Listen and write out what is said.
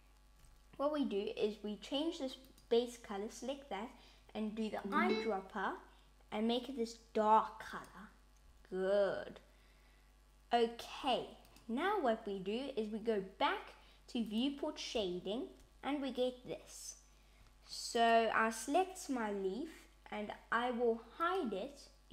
what we do is we change this base color, select that, and do the eyedropper and make it this dark color. Good. Okay, now what we do is we go back to viewport shading and we get this. So I select my leaf and I will hide it